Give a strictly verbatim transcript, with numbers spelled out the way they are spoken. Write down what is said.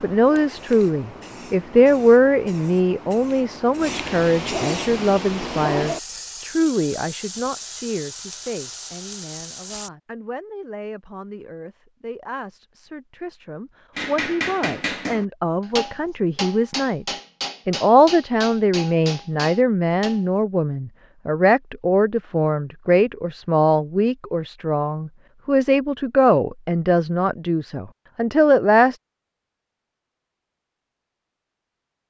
But know this truly, if there were in me only so much courage as your love inspires, truly I should not fear to face any man alive. And when they lay upon the earth they asked Sir Tristram what he was, and of what country he was knight. In all the town there remained neither man nor woman, erect or deformed, great or small, weak or strong, who is able to go and does not do so, until at last